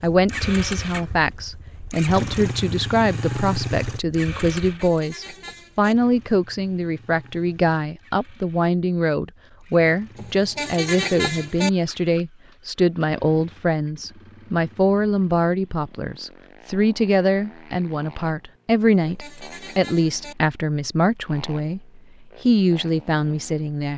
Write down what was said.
I went to Mrs. Halifax and helped her to describe the prospect to the inquisitive boys, finally coaxing the refractory Guy up the winding road, where, just as if it had been yesterday, stood my old friends, my 4 Lombardy poplars, 3 together and 1 apart. Every night, at least after Miss March went away, he usually found me sitting there.